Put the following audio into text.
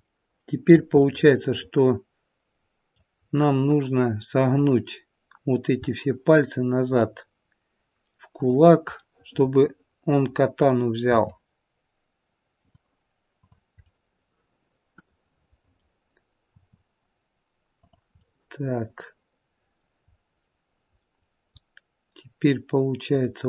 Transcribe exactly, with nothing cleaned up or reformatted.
Теперь получается, что нам нужно согнуть вот эти все пальцы назад в кулак, чтобы он катану взял. Так. Теперь получается